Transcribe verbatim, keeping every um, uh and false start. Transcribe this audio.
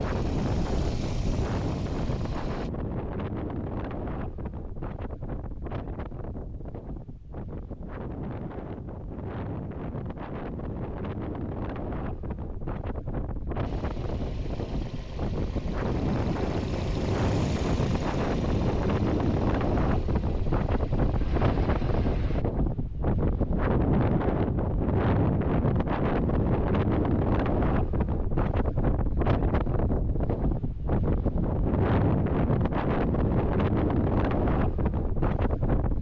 (no speech)